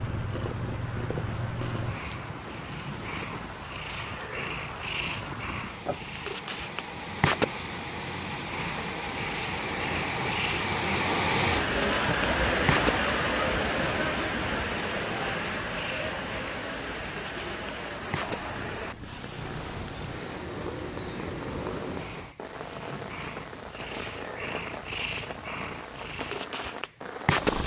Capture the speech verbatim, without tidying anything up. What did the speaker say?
(no speech)